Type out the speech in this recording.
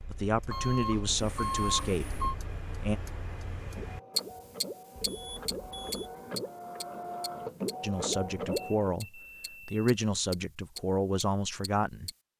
but the opportunity was suffered to escape. And the original subject of quarrel was almost forgotten.